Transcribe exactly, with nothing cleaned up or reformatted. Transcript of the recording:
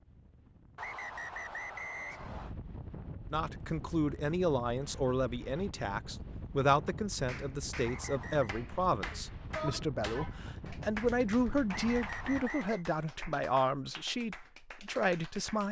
not conclude any alliance or levy any tax without the consent of the states of every province. Mister Bellew, and when I drew her dear, beautiful head down into my arms, she tried to smile.